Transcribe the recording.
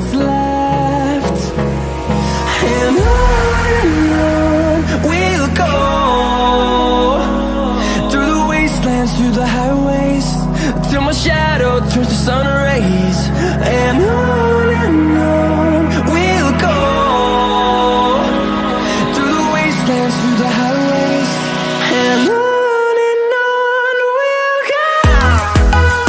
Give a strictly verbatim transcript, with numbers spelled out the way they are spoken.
left, and on and on we'll go, through the wastelands, through the highways, till my shadow turns to sun rays. And on and on we'll go, through the wastelands, through the highways, and on.